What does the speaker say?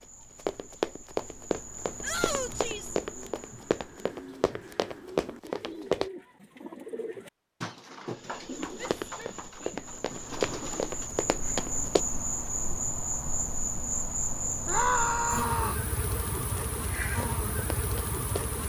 (no speech)